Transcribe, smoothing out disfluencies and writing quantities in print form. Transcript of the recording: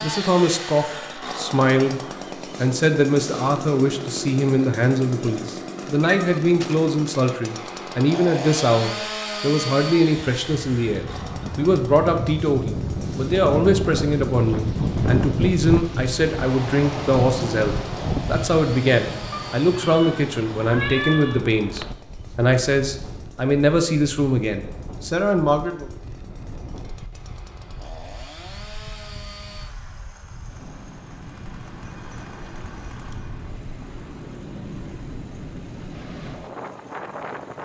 Mr. Thomas coughed, smiled, and said that Mr. Arthur wished to see him in the hands of the police. The night had been close and sultry, and even at this hour, there was hardly any freshness in the air. We was brought up teetotal, but they are always pressing it upon me, and to please him, I said I would drink the horse's health. That's how it began. I looks round the kitchen when I'm taken with the pains, and I says, I may never see this room again. Sarah and Margaret were...